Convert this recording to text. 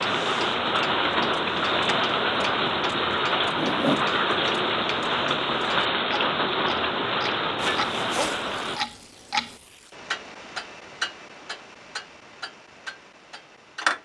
(no speech)